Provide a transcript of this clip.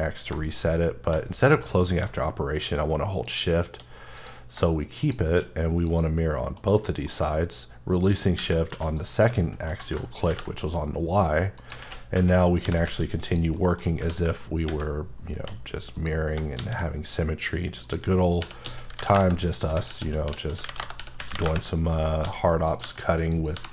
X to reset it, but instead of closing after operation, I want to hold shift. So we keep it, and we want to mirror on both of these sides, releasing shift on the second axial click, which was on the Y. And now we can actually continue working as if we were, you know, just mirroring and having symmetry. Just a good old time, just us, you know, just doing some hard ops cutting with